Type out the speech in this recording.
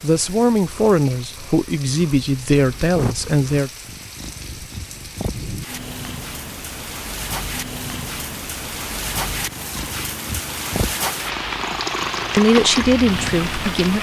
The swarming foreigners who exhibited their talents and their only that she did in truth begin her